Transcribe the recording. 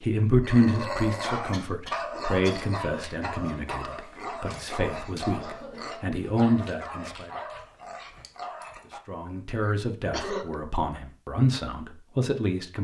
He importuned his priests for comfort, prayed, confessed, and communicated, but his faith was weak, and he owned that in spite of the strong terrors of death were upon him. Unsound was at least